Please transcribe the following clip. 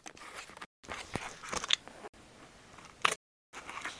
(no speech)